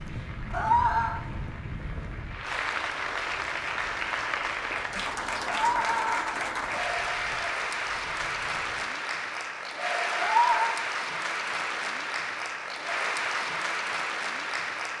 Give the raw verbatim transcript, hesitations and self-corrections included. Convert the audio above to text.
(no speech)